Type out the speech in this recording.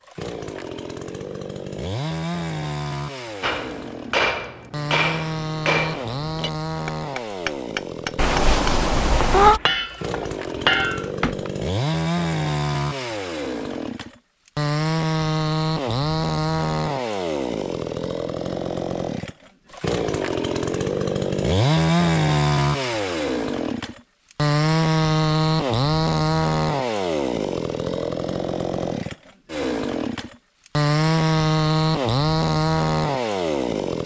(no speech)